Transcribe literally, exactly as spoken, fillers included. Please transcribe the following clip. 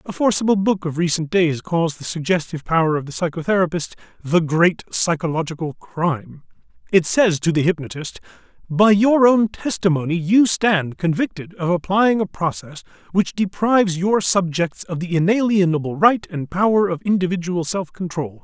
A forcible book of recent days calls the suggestive power of the psychotherapist the great psychological crime. It says to the hypnotist, "By your own testimony you stand convicted of applying a process which deprives your subjects of the inalienable right and power of individual self-control.